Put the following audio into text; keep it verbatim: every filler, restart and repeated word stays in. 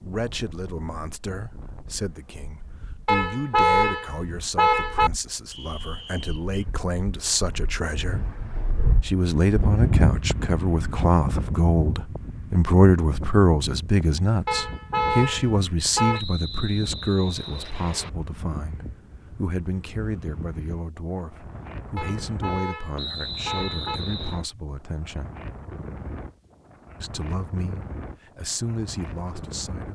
"Wretched little monster," said the king, "do you dare to call yourself the princess's lover and to lay claim to such a treasure?" She was laid upon a couch covered with cloth of gold, embroidered with pearls as big as nuts. Here she was received by the prettiest girls it was possible to find, who had been carried there by the yellow dwarf, who hastened to wait upon her and showed her every possible attention. To love me, as soon as he lost sight of